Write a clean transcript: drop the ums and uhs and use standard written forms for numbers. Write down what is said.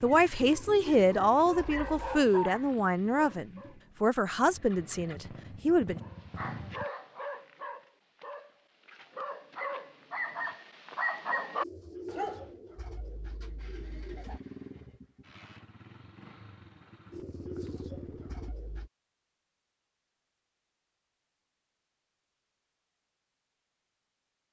The wife hastily hid all the beautiful food and the wine in her oven, for if her husband had seen it, he would have been